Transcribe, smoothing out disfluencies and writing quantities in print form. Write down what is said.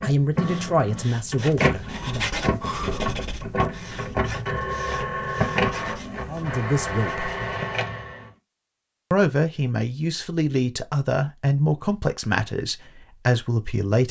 I am ready to try its Master Board. Onto this rope. Moreover, he may usefully lead to other and more complex matters, as will appear later.